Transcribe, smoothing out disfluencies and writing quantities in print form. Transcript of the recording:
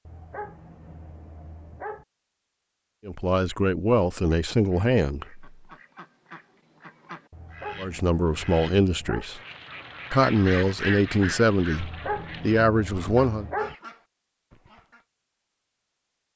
Implies great wealth in a single hand. Large number of small industries. Cotton mills in 1870. The average was 100.